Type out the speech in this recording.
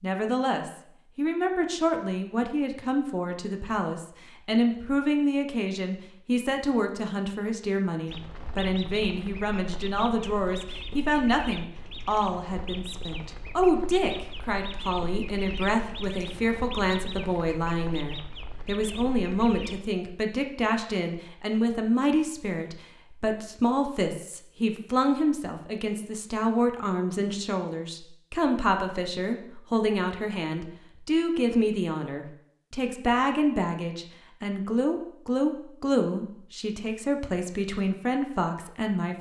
Nevertheless, he remembered shortly what he had come for to the palace, and improving the occasion, he set to work to hunt for his dear money. But in vain he rummaged in all the drawers. He found nothing. All had been spent. "Oh, Dick!" cried Polly in a breath, with a fearful glance at the boy lying there. There was only a moment to think, but Dick dashed in, and with a mighty spirit, but small fists, he flung himself against the stalwart arms and shoulders. "Come, Papa Fisher," holding out her hand, "do give me the honor." Takes bag and baggage, and glue, glue, glue, she takes her place between friend Fox and my